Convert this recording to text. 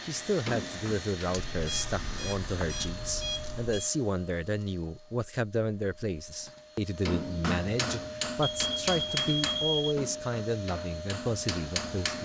She still had the little round curls stuck onto her cheeks, and as she wondered and knew what kept them in their places. Katie didn't manage, but tried to be always kind and loving and considerate of those